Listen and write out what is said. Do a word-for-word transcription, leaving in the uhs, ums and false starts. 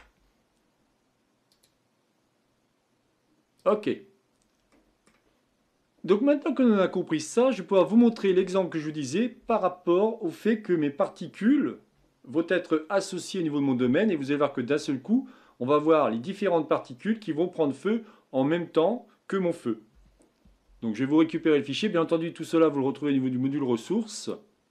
Ok. Donc maintenant que l'on a compris ça, je vais pouvoir vous montrer l'exemple que je vous disais par rapport au fait que mes particules vont être associées au niveau de mon domaine. Et vous allez voir que d'un seul coup, on va voir les différentes particules qui vont prendre feu en même temps que mon feu. Donc je vais vous récupérer le fichier. Bien entendu, tout cela, vous le retrouvez au niveau du module ressources.